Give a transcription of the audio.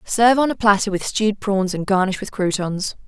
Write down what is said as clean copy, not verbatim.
Serve on a platter with stewed prawns and garnish with croutons.